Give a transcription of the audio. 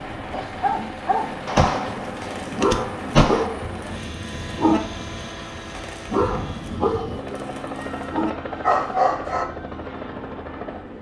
(no speech)